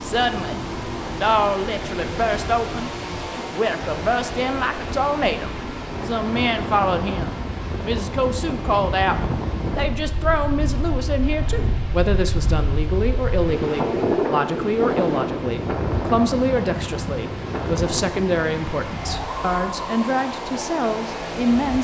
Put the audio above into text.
Suddenly, the door literally burst open. Whitaker burst in like a tornado. Some men followed him. Mrs. Kosu called out, "They've just thrown Miss Lewis in here too." Whether this was done legally or illegally, logically or illogically, clumsily or dexterously, was of secondary importance. Guards and dragged to cells in men's